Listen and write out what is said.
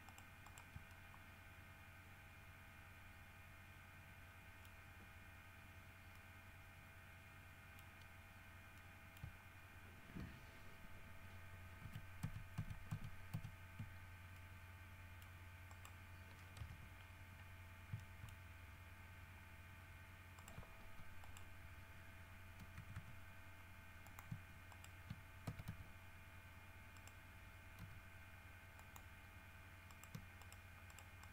(no speech)